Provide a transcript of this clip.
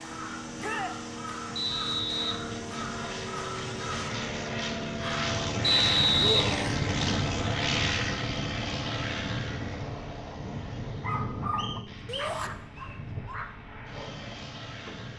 (no speech)